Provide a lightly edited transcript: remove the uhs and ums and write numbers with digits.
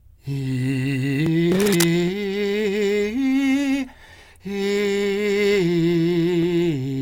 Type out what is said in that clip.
(no speech)